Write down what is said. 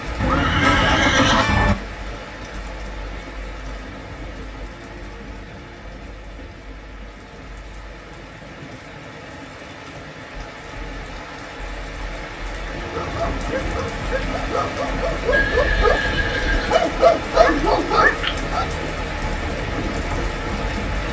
(no speech)